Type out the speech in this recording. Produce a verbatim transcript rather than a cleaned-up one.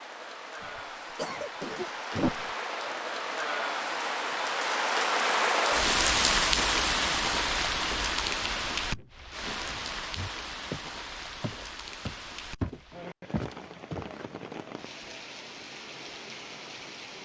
(no speech)